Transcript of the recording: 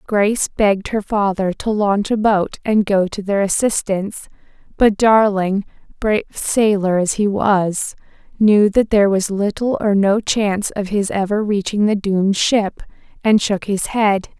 Grace begged her father to launch a boat and go to their assistance, but Darling, brave sailor as he was, knew that there was little or no chance of his ever reaching the doomed ship, and shook his head